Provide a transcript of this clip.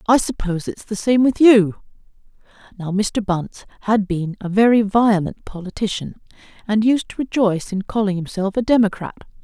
I suppose it's the same with you." Now Mr. Bunce had been a very violent politician, and used to rejoice in calling himself a Democrat,